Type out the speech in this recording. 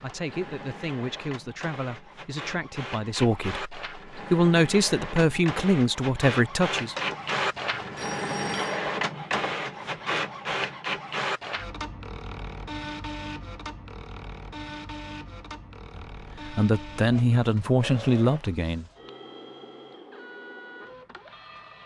I take it that the thing which kills the traveller is attracted by this orchid. You will notice that the perfume clings to whatever it touches. And that then he had unfortunately loved again.